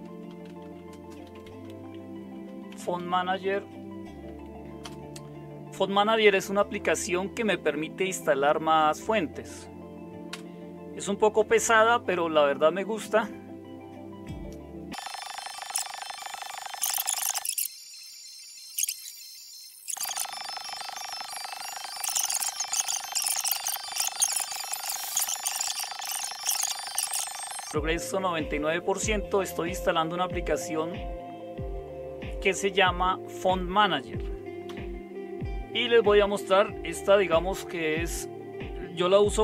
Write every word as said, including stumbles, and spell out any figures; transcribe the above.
Font Manager. Font Manager es una aplicación que me permite instalar más fuentes. Es un poco pesada, pero la verdad me gusta. Progreso noventa y nueve por ciento. Estoy instalando una aplicación que se llama Font Manager y les voy a mostrar esta, digamos que es, yo la uso